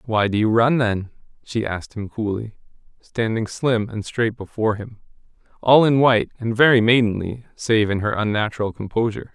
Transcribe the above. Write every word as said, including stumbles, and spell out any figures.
"Why do you run then?" she asked him coolly, standing slim and straight before him, all in white and very maidenly, save in her unnatural composure.